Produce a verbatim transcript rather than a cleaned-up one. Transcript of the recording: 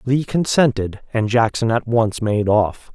Lee consented, and Jackson at once made off.